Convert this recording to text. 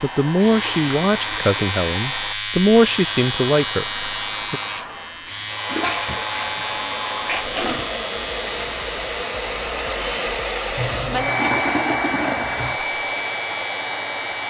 But the more she watched Cousin Helen, the more she seemed to like her.